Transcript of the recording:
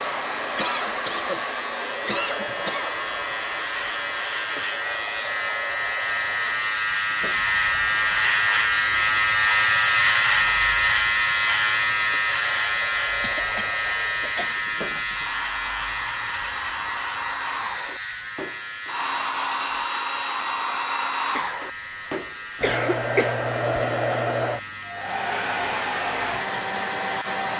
(no speech)